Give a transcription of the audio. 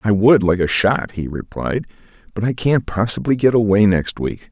"I would, like a shot," he replied, "but I can't possibly get away next week.